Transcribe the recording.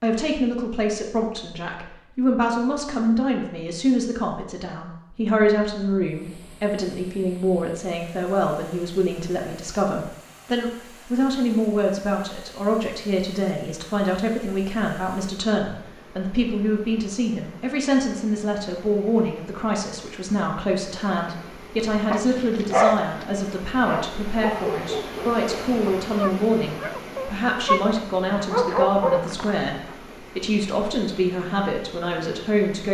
I have taken a little place at Brompton, Jack. You and Basil must come and dine with me as soon as the carpets are down." He hurried out of the room, evidently feeling more at saying farewell than he was willing to let me discover. "Then, without any more words about it, our object here today is to find out everything we can about Mr. Turner and the people who have been to see him." Every sentence in this letter bore warning of the crisis which was now close at hand, yet I had as little of the desire as of the power to prepare for it. Bright, cool autumnal morning. Perhaps she might have gone out into the garden of the square. It used often to be her habit, when I was at home, to go